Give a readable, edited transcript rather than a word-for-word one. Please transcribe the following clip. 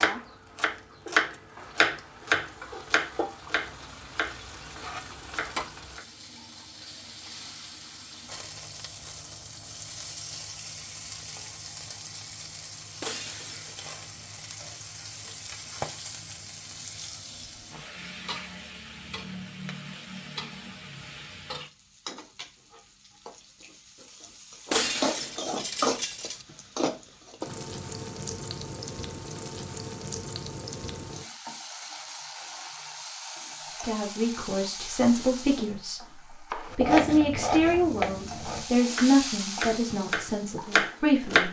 To have recourse to sensible figures, because in the exterior world there is nothing that is not sensible. Briefly,